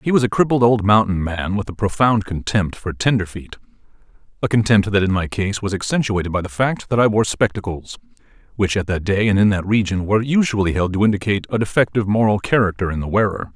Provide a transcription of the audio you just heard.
He was a crippled old mountain man with a profound contempt for tenderfeet. A contempt that in my case was accentuated by the fact that I wore spectacles, which at that day and in that region were usually held to indicate a defective moral character in the wearer.